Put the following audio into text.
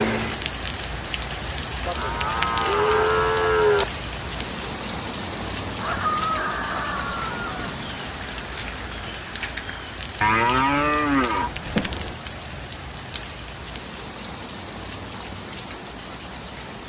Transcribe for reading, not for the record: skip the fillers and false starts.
(no speech)